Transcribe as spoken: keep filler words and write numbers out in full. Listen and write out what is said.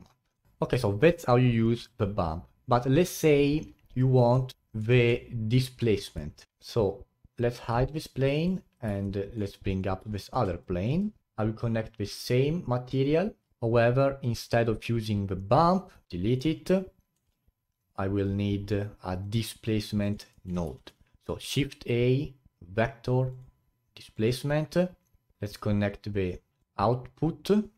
Okay, so that's how you use the bump. But let's say you want the displacement. So let's hide this plane and let's bring up this other plane. I will connect the same material. However, instead of using the bump, delete it, I will need a displacement node. So Shift A, vector, displacement. Let's connect the output